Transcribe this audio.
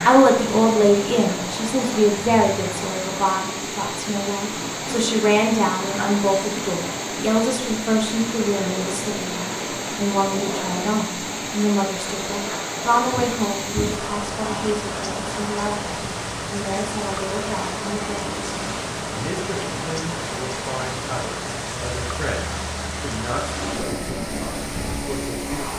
I will let the old lady in. She seems to be a very good sort of a body, thought Snow White. So she ran down and unbolted the door. The eldest was first into the room with the slipping bag and wanted to try it on, and the mother stood back. But on the way home, he was passed by the hazel tree to the loud one, and there sat a little dog on the ground. His discipline was fine tight, but a friend could not see what was